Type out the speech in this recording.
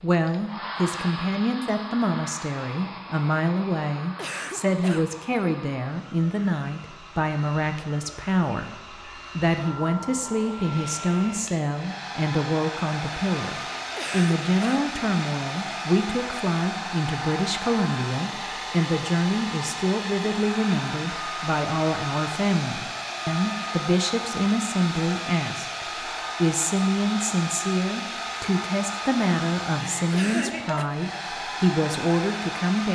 Well, his companions at the monastery, a mile away, said he was carried there in the night by a miraculous power, that he went to sleep in his stone cell and awoke on the pillar. In the general turmoil, we took flight into British Columbia, and the journey is still vividly remembered by all our family. And the bishops in assembly asked, "Is Simeon sincere?" To test the matter of Simeon's pride, he was ordered to come